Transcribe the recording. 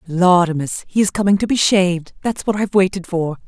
Laudamus, he is coming to be shaved. That's what I've waited for.